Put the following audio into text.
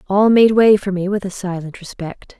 All made way for me with a silent respect.